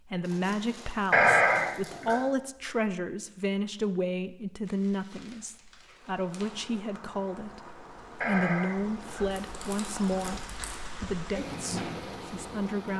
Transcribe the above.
and the magic palace with all its treasures vanished away into the nothingness out of which he had called it, and the gnome fled once more to the depths of his underground